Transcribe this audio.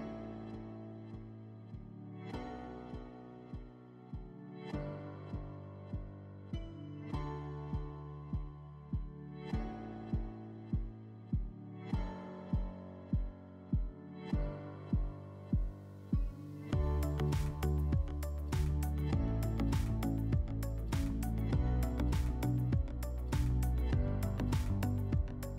(no speech)